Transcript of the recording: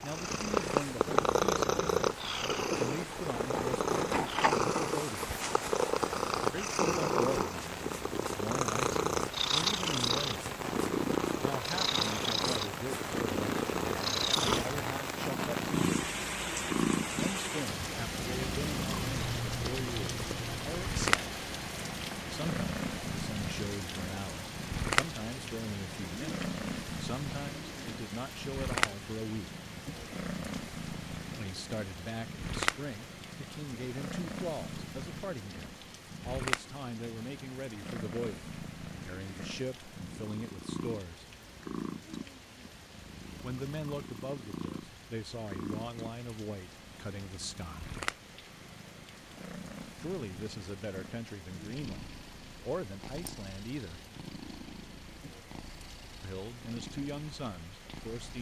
Neobecnie jest wąda. Noi curami show at all for a week. When he started back in the spring, the king gave him 2 thralls as a parting gift. All this time they were making ready for the voyage, carrying the ship and filling it with stores. When the men looked above the cliff, they saw a long line of white cutting the sky. Surely this is a better country than Greenland, or than Iceland either. Hild and his 2 young sons, Thorstein